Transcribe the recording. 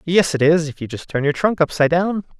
Yes, it is. If you just turn your trunk upside down,